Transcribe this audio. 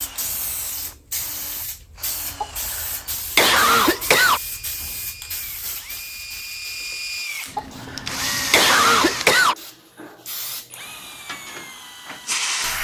(no speech)